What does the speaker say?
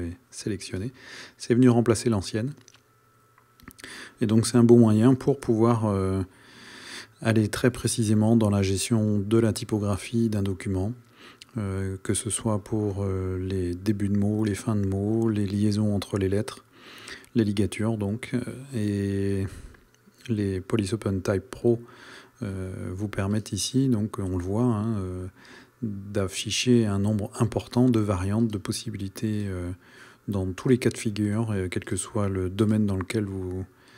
sélectionné. C'est venu remplacer l'ancienne. Et donc c'est un bon moyen pour pouvoir aller très précisément dans la gestion de la typographie d'un document, que ce soit pour les débuts de mots, les fins de mots, les liaisons entre les lettres, les ligatures donc, et les Police OpenType Pro vous permettent ici, donc on le voit, hein, d'afficher un nombre important de variantes, de possibilités dans tous les cas de figure, quel que soit le domaine dans lequel vous